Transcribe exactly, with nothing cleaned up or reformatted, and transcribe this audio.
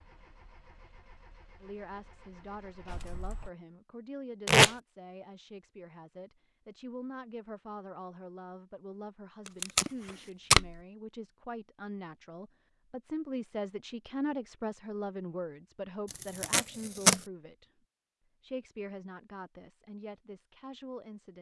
Lear asks his daughters about their love for him. Cordelia does not say, as Shakespeare has it, that she will not give her father all her love, but will love her husband too should she marry, which is quite unnatural, but simply says that she cannot express her love in words, but hopes that her actions will prove it. Shakespeare has not got this, and yet this casual incident